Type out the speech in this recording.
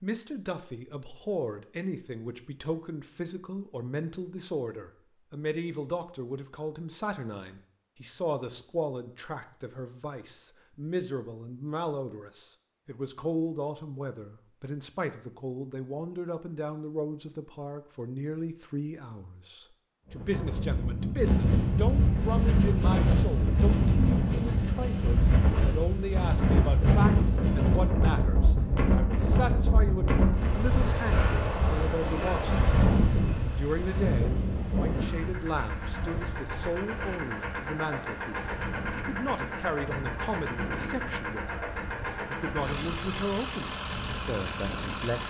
Mr. Duffy abhorred anything which betokened physical or mental disorder. A medieval doctor would have called him saturnine. He saw the squalid tract of her vice, miserable and malodorous. It was cold autumn weather, but in spite of the cold they wandered up and down the roads of the park for nearly 3 hours. "To business, gentlemen, to business! Don't rummage in my soul, don't tease me with trifles, but only ask me about facts and what matters. I will satisfy you at once. A little hand for the wash. During the day, a white-shaded lamp stood as the sole ornament of the mantelpiece. She could not have carried on a comedy of deception with her. She could not have lived with her openly." Sir Duncan's left